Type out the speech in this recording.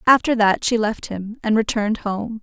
After that she left him and returned home.